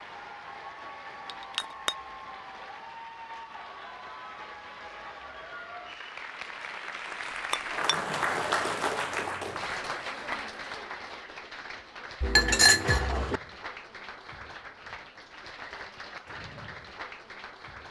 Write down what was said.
(no speech)